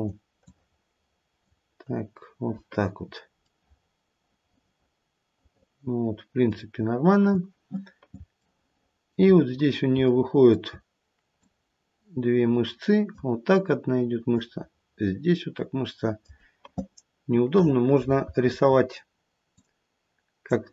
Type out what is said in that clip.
Вот так вот. Вот, в принципе, нормально. И вот здесь у нее выходит две мышцы. Вот так одна идет мышца. Здесь вот так мышца. Неудобно. Можно рисовать как